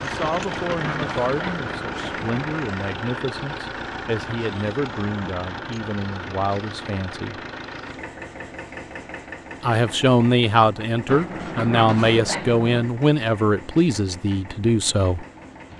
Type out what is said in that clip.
saw before him a garden of such splendor and magnificence as he had never dreamed of, even in his wildest fancy. I have shown thee how to enter, and thou mayest go in whenever it pleases thee to do so.